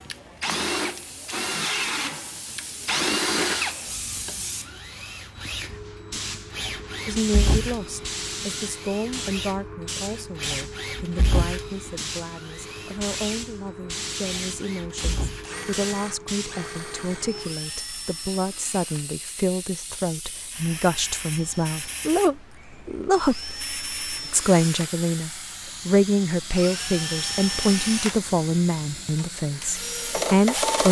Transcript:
is nearly lost, as the storm and darkness also were in the brightness and gladness of her own loving, generous emotions. With a last great effort to articulate, the blood suddenly filled his throat and gushed from his mouth. "Look! Look!" exclaimed Jacquelina, wringing her pale fingers and pointing to the fallen man in the face. And